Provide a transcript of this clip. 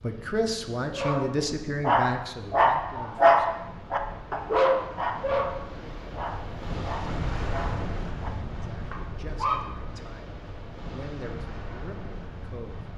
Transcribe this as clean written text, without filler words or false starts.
But Chris, watching the disappearing backs of the captain and first. Just at the right time, when there was a ripple cove